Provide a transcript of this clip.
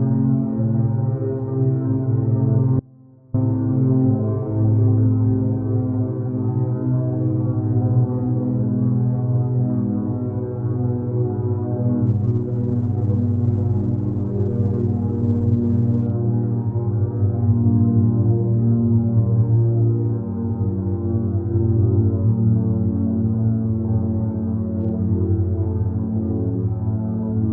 (no speech)